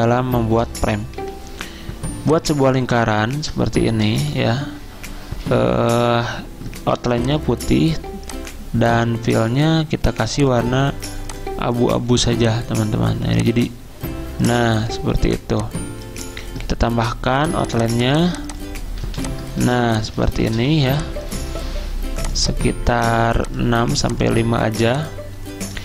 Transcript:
dalam membuat frame. Buat sebuah lingkaran seperti ini ya, outline-nya putih dan fill-nya kita kasih warna abu-abu saja teman-teman. Nah, ini jadi seperti itu. Kita tambahkan outline-nya. Nah, seperti ini ya. Sekitar 6 sampai 5 aja.